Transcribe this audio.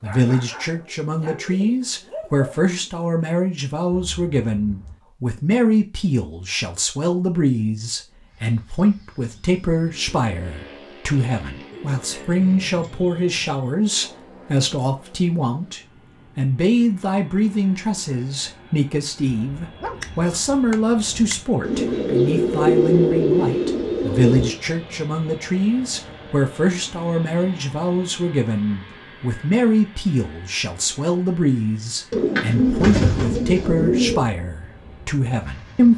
The village church among the trees, where first our marriage vows were given, with merry peals shall swell the breeze, and point with taper spire to heaven. While spring shall pour his showers, as doth he wont, and bathe thy breathing tresses, meekest Eve, while summer loves to sport beneath thy lingering light, the village church among the trees, where first our marriage vows were given, with merry peals shall swell the breeze, and point with taper spire to heaven.